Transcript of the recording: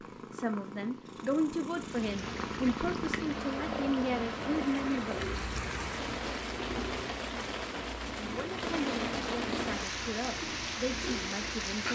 Some of them going to vote for him and purposely to let him get a few many votes. One candidate just decided to put up their team might give him